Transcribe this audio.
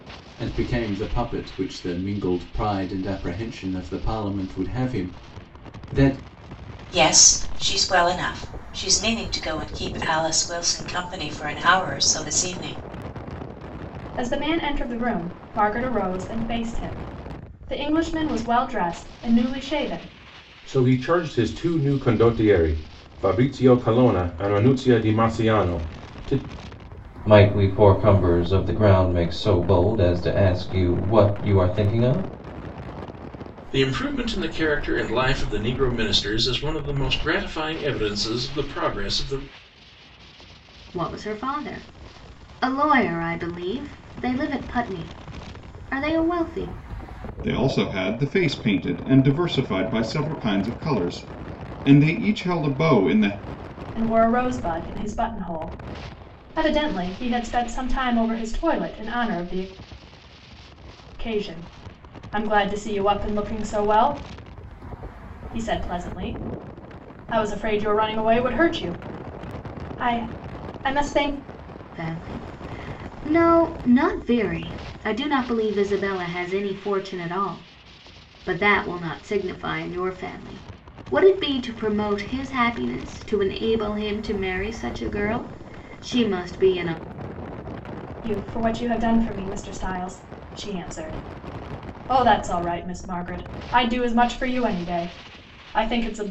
and became the puppet which the mingled pride and apprehension of the Parliament would have him, that... Yes, she's well enough. She's meaning to go and keep Alice Wilson company for an hour or so this evening. As the man entered the room, Margaret arose and faced him. The Englishman was well dressed and newly shaven. So he charged his 2 new condottieri, Fabrizio Colonna and Ranuzia di Marciano, to... Might we poor cumberers of the ground make so bold as to ask you what you are thinking of? The improvement in the character and life of the Negro ministers is one of the most gratifying evidences of the progress of the... What was her father? A lawyer, I believe. They live at Putney. Are they wealthy? They also had the face painted and diversified by several kinds of colors, and they each held a bow in the... and wore a rosebud in his buttonhole. Evidently, he had spent some time over his toilet in honor of the occasion. I'm glad to see you up and looking so well, he said pleasantly. I was afraid your running away would hurt you. I must think... Badly. No, not very. I do not believe Isabella has any fortune at all. But that will not signify in your family. Would it be to promote his happiness, to enable him to marry such a girl? She must be in a... You for what you have done for me, Mr. Styles, she answered. Oh, that's all right, Miss Margaret. I'd do as much for you any day. I think it's a